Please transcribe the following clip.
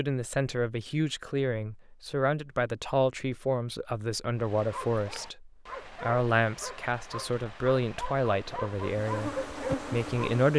in the center of a huge clearing, surrounded by the tall tree forms of this underwater forest. Our lamps cast a sort of brilliant twilight over the area, making inordinate